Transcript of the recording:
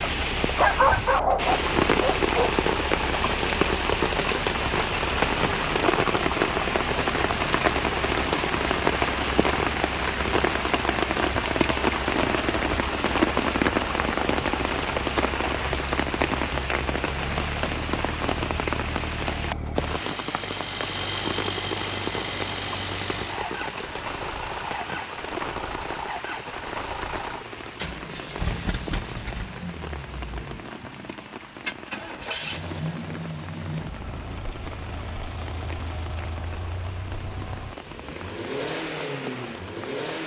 (no speech)